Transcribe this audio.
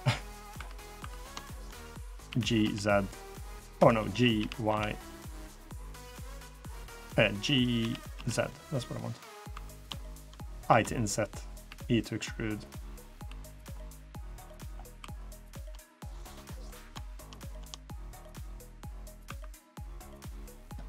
GZ. Oh no, GY. GZ. That's what I want. I to inset. E to extrude.